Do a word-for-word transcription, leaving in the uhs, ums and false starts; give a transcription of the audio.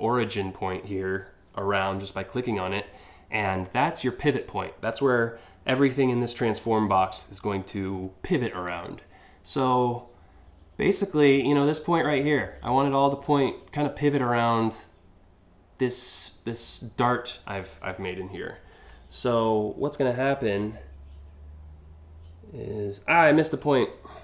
origin point here around just by clicking on it, and that's your pivot point. That's where everything in this transform box is going to pivot around. So basically, you know, this point right here, I wanted all the point kind of pivot around this this dart I've I've made in here. So what's going to happen is ah, I missed the point.